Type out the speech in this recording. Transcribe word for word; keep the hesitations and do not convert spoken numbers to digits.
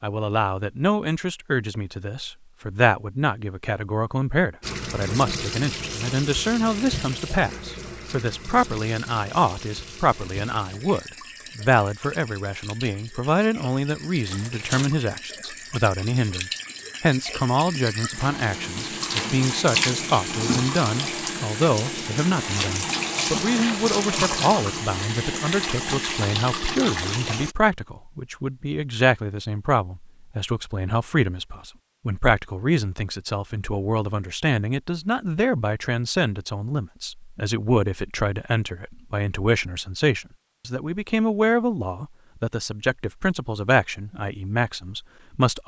I will allow that no interest urges me to this, for that would not give a categorical imperative. But I must take an interest in it, and discern how this comes to pass. For this properly an I ought is properly an I would, valid for every rational being, provided only that reason determine his actions, without any hindrance. Hence come all judgments upon actions, as being such as ought to have been done, although they have not been done. But reason would overstep all its bounds if it undertook to explain how pure reason can be practical, which would be exactly the same problem as to explain how freedom is possible. When practical reason thinks itself into a world of understanding, it does not thereby transcend its own limits, as it would if it tried to enter it by intuition or sensation. That we became aware of a law, that the subjective principles of action, that is maxims, must